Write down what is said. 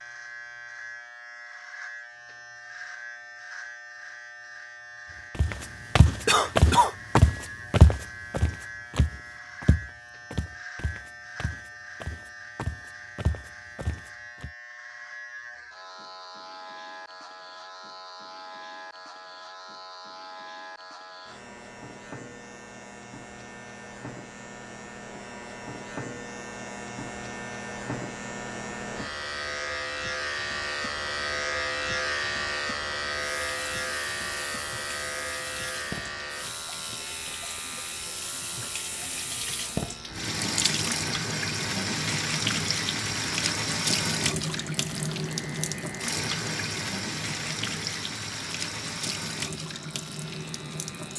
(no speech)